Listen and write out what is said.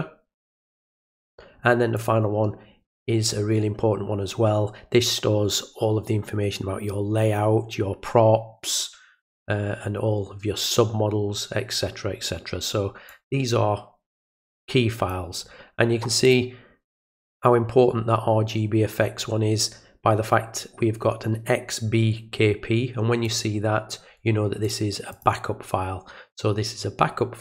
And then the final one is a really important one as well. This stores all of the information about your layout, your props, and all of your submodels, etc, etc. So these are key files, and you can see how important that RGBFX one is by the fact we've got an XBKP, and when you see that, you know that this is a backup file. So this is a backup